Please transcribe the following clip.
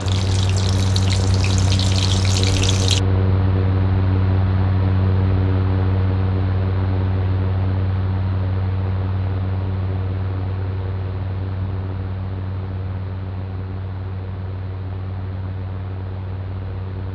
(no speech)